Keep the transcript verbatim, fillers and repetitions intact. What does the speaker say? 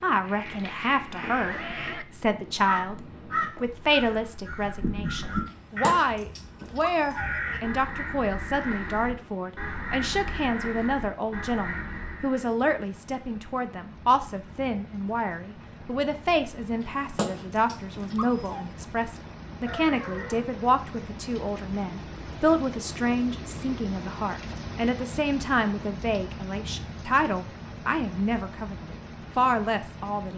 "I reckon it have to hurt," said the child, with fatalistic resignation. "Why? Where?" and Doctor Hoyle suddenly darted forward and shook hands with another old gentleman, who was alertly stepping toward them, also thin and wiry, but with a face as impassive as the doctor's was mobile and expressive. Mechanically David walked with the two older men, filled with a strange sinking of the heart, and at the same time with a vague elation. "Title? I have never coveted it, far less all that